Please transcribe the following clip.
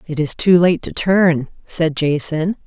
"It is too late to turn," said Jason.